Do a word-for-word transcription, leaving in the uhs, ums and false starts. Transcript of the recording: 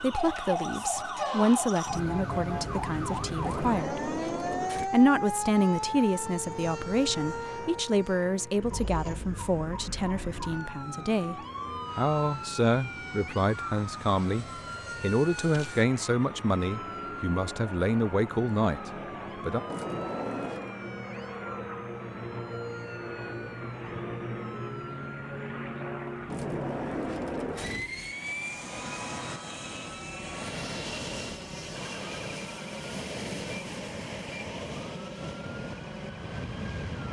They pluck the leaves, one selecting them according to the kinds of tea required. And notwithstanding the tediousness of the operation, each laborer is able to gather from four to ten or fifteen pounds a day. "Ah, sir," replied Hans calmly, "in order to have gained so much money, you must have lain awake all night. But I